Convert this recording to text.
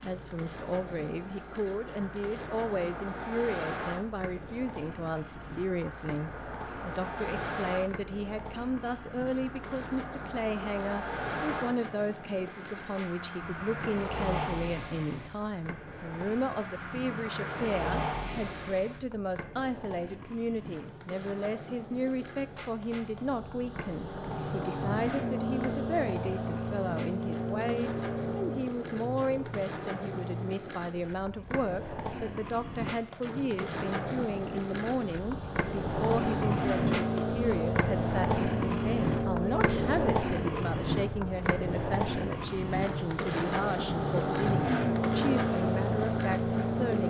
As for Mr. Orgreave, he could and did always infuriate them by refusing to answer seriously. The doctor explained that he had come thus early because Mr. Clayhanger was one of those cases upon which he could look in casually at any time. The rumour of the feverish affair had spread to the most isolated communities. Nevertheless, his new respect for him did not weaken. He decided that he was a very decent fellow in his way, and he was more impressed than he would admit by the amount of work that the doctor had for years been doing in the morning before his intellectual superiors had sat in bed. "I'll not have it," said his mother, shaking her head in a fashion that she imagined to be harsh and forbidding, cheerfully matter-of-fact concerning